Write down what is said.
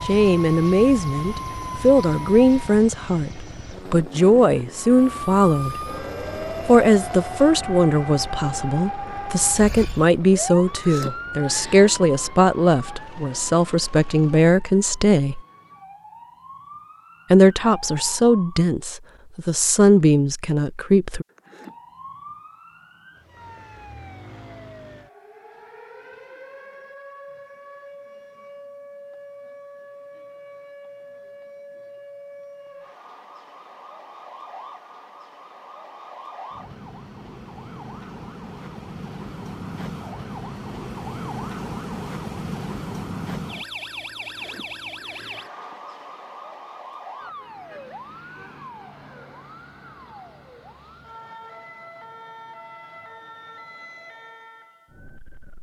Shame and amazement filled our green friend's heart, but joy soon followed. For as the first wonder was possible, the second might be so too. There is scarcely a spot left where a self-respecting bear can stay. And their tops are so dense that the sunbeams cannot creep through.